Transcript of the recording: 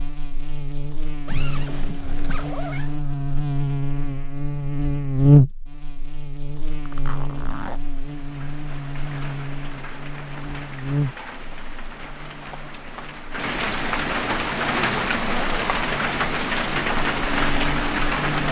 (no speech)